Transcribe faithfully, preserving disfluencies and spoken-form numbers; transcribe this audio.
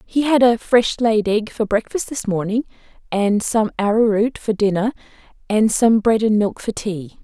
He had a fresh-laid egg for breakfast this morning, and some arrowroot for dinner, and some bread and milk for tea.